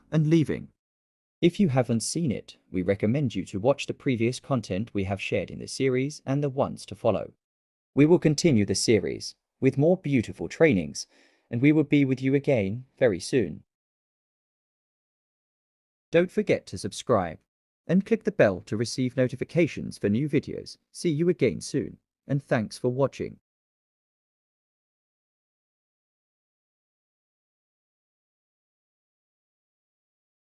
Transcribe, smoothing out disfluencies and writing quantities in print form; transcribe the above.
and leaving. If you haven't seen it, we recommend you to watch the previous content we have shared in the series and the ones to follow. We will continue the series with more beautiful trainings, and we will be with you again very soon. Don't forget to subscribe and click the bell to receive notifications for new videos. See you again soon, and thanks for watching.